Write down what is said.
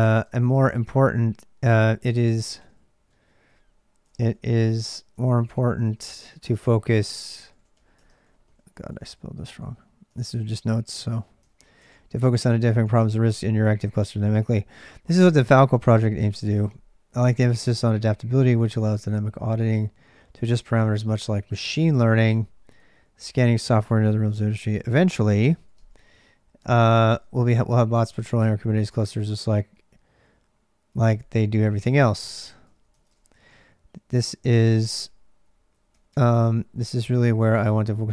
and more important, it is more important to focus. God, I spelled this wrong. This is just notes, so to focus on identifying problems and risks in your active cluster dynamically. This is what the Falco project aims to do. I like the emphasis on adaptability, which allows dynamic auditing to adjust parameters, much like machine learning, scanning software in other realms of industry. Eventually, we'll have bots patrolling our Kubernetes clusters just like they do everything else. This is really where I want to focus